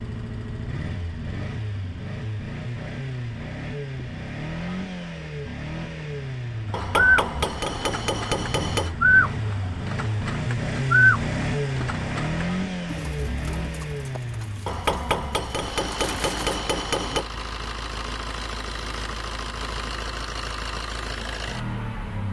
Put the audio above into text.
(no speech)